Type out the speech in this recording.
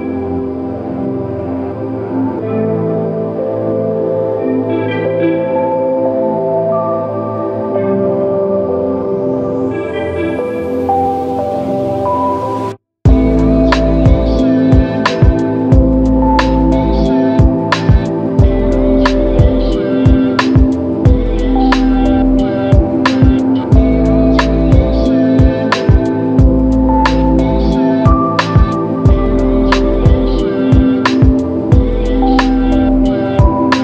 (no speech)